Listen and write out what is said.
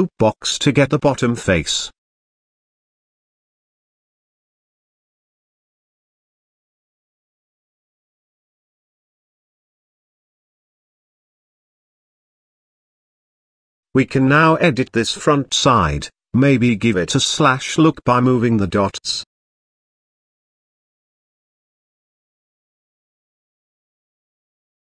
box to get the bottom face. We can now edit this front side, maybe give it a slash look by moving the dots.